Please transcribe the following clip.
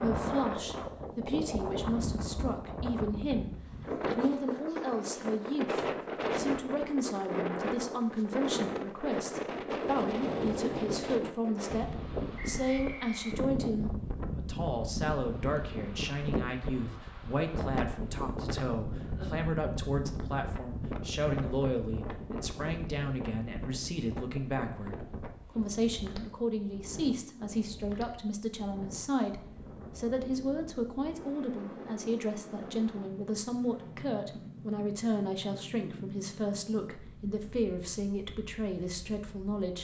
No flush, the beauty which must have struck even him more than all else her youth, seemed to reconcile him to this unconventional request. Bowing, he took his foot from the step, saying as she joined him, "A tall, sallow, dark-haired, shining-eyed youth, white-clad from top to toe, clambered up towards the platform, shouting loyally, and sprang down again and receded looking backward." Conversation accordingly ceased as he strode up to Mr. Challoner's side, so that his words were quite audible as he addressed that gentleman with a somewhat curt, "When I return I shall shrink from his first look, in the fear of seeing it betray this dreadful knowledge."